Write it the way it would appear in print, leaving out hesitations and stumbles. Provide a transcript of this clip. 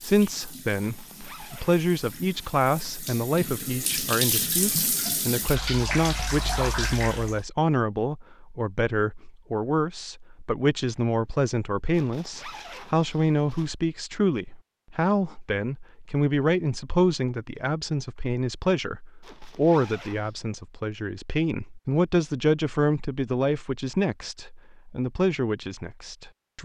Since, then, the pleasures of each class and the life of each are in dispute, and the question is not which life is more or less honorable, or better or worse, but which is the more pleasant or painless, how shall we know who speaks truly? How, then, can we be right in supposing that the absence of pain is pleasure, or that the absence of pleasure is pain? And what does the judge affirm to be the life which is next, and the pleasure which is next?